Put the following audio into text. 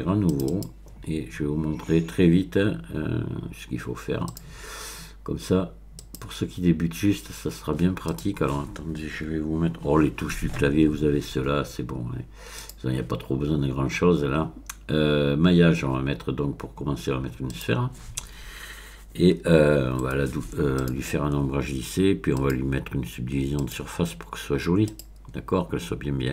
À nouveau, et je vais vous montrer très vite ce qu'il faut faire. Comme ça, pour ceux qui débutent juste, ça sera bien pratique. Alors attendez, je vais vous mettre... Oh, les touches du clavier, vous avez cela, c'est bon. Hein. Il n'y a pas trop besoin de grand chose là. Maillage, on va mettre donc pour commencer, on va mettre une sphère. Et on va lui faire un ombrage lissé, puis on va lui mettre une subdivision de surface pour que ce soit joli. D'accord, qu'elle soit bien.